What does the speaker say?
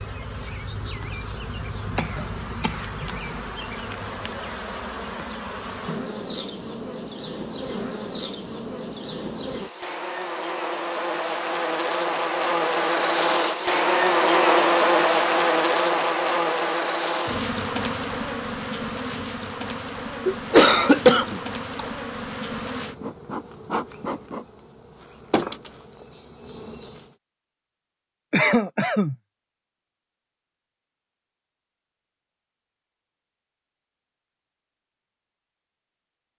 (no speech)